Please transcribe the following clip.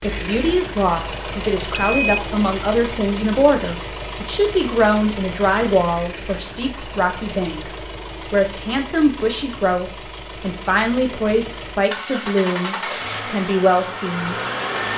Its beauty is lost if it is crowded up among other things in a border. It should be grown in a dry wall or steep rocky bank, where its handsome bushy growth and finely poised spikes of bloom can be well seen.